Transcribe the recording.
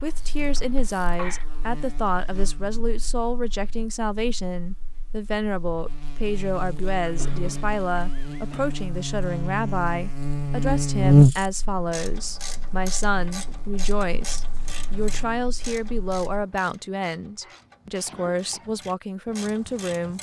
With tears in his eyes, at the thought of this resolute soul rejecting salvation, the venerable Pedro Arbuez de Espila, approaching the shuddering rabbi, addressed him as follows: "My son, rejoice. Your trials here below are about to end." Discourse was walking from room to room,